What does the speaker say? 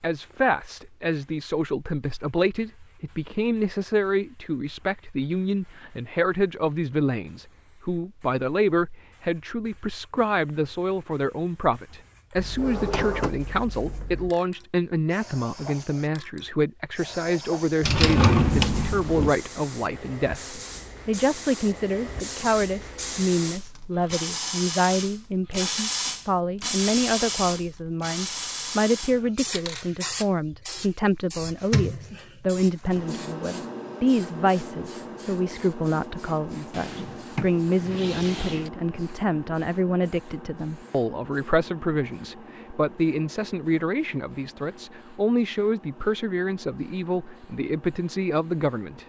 As fast as the social tempest abated, it became necessary to respect the union and heritage of these villeins, who, by their labour, had truly prescribed the soil for their own profit. As soon as the Church was in council, it launched an anathema against the masters who had exercised over their slaves this terrible right of life and death. They justly considered that cowardice, meanness, levity, anxiety, impatience, folly, and many other qualities of the mind might appear ridiculous and disformed, contemptible and odious, though independent of the will. These vices, for we scruple not to call them such, bring misery unpitied and contempt on every one addicted to them. Full of repressive provisions, but the incessant reiteration of these threats only shows the perseverance of the evil and the impotency of the government.